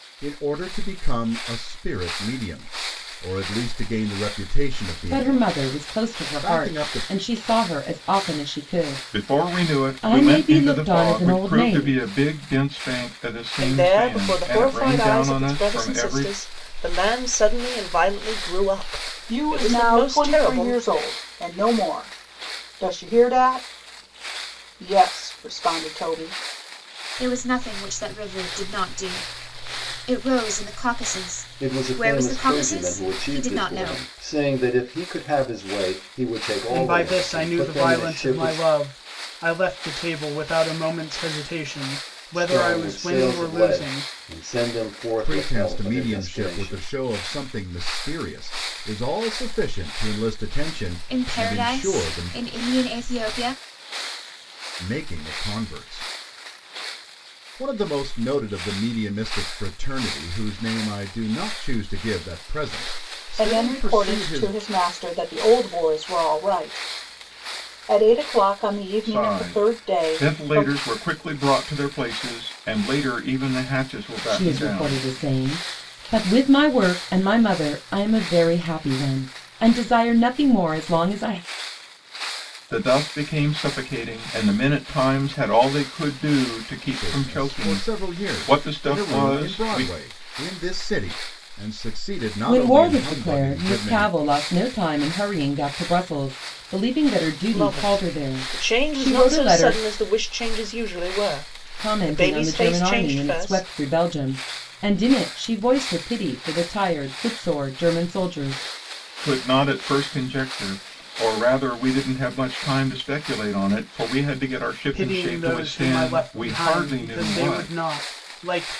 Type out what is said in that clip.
in order to become a spirit medium, or at least to gain the reputation of being. But her mother was close to her heart, and she saw her as often as she could. Before we knew it, we went into the fog, which proved to be a big, dense bank that has seen sand, before the horrified eyes of its brothers and sisters, the land suddenly and violently grew up. You is now 23 years old, and no more. Does you hear that? Yes, responded Toby. There was nothing which that river did not do. It rose in the Caucasus. It was a Where was the Caucasus? He did not know. Saying that if he could have his way, he would take all. And by this I knew the violence of my love. I left the table without a moment's hesitation, whether I was winning or losing. And send them forth. Pretense to mediumship with the show of something mysterious is all sufficient to enlist attention in paradise, and ensure them in Indian Ethiopia, making the converts. One of the most noted of the mediumistic fraternity, whose name I do not choose to give at present, and then reported to his master that the old boys were all right. At 8 o'clock on the evening of the third day, ventilators were quickly brought to their places, and later even the hatches were battened down. She is reported as saying, but with my work and my mother, I am a very happy one, and desire nothing more as long as I... The dust became suffocating, and the men at times had all they could do to keep from choking. For several years, what the stuff was, in Broadway, in this city, and succeeded not when war was declared, Miss Cavell lost no time in hurrying back to Brussels, believing that her duty called her there. The change was not so sudden as the wish changes usually were. Commenting on the German army when it swept through Belgium, and in it she voiced her pity for the tired, footsore German soldiers. Could not at first conjecture, or rather, we didn't have much time to speculate on it, for we had to get our ship in shape to withstand. We hardly knew what. They would not, like